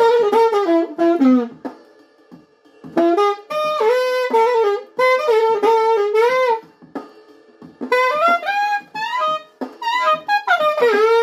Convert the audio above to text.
(no speech)